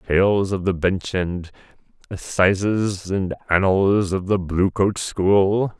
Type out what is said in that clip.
tales of the bench and assizes and annals of the Bluecoat School.